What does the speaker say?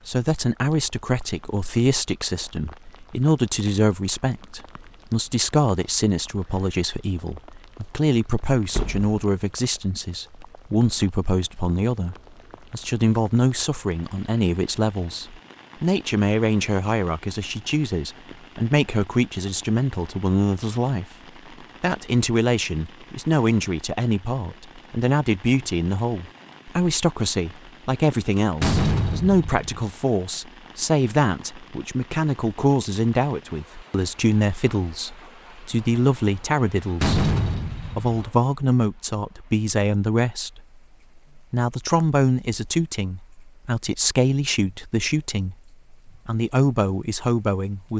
So that an aristocratic or theistic system, in order to deserve respect, must discard its sinister apologies for evil, and clearly propose such an order of existences, one superposed upon the other, as should involve no suffering on any of its levels. Nature may arrange her hierarchies as she chooses, and make her creatures instrumental to one another's life. That interrelation is no injury to any part, and an added beauty in the whole. Aristocracy, like everything else, has no practical force, save that which mechanical causes endow it with. Others tune their fiddles to the lovely taradiddles of old Wagner, Mozart, Bizet and the rest. Now the trombone is a tooting, out its scaly shoot the shooting, and the oboe is hoboing with